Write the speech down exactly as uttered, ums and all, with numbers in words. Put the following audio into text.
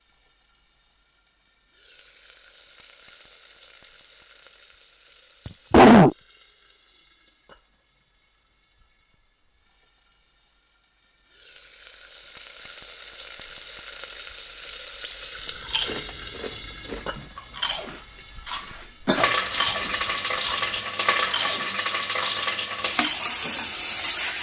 (no speech)